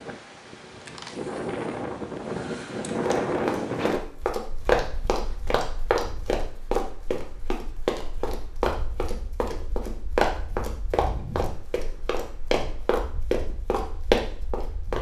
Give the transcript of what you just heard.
(no speech)